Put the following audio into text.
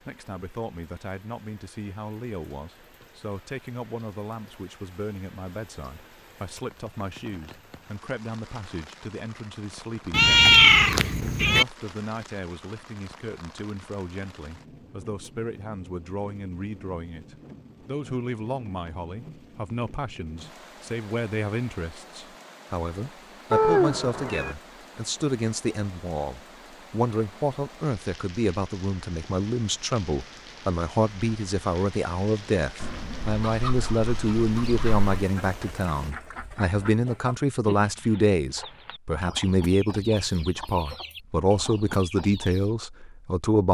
Next I bethought me that I had not been to see how Leo was, so taking up one of the lamps which was burning at my bedside, I slipped off my shoes and crept down the passage to the entrance of his sleeping tent. The waft of the night air was lifting his curtain to and fro gently, as though spirit hands were drawing and redrawing it. Those who live long, my Holly, have no passions, save where they have interests. However, I pulled myself together and stood against the end wall, wondering what on earth there could be about the room to make my limbs tremble and my heart beat as if I were at the hour of death. I am writing this letter to you immediately on my getting back to town. I have been in the country for the last few days. Perhaps you may be able to guess in which part, but also because the details are too